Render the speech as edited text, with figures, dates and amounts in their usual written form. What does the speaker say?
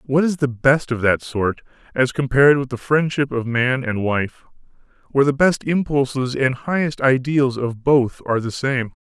What is the best of that sort as compared with the friendship of man and wife, where the best impulses and highest ideals of both are the same?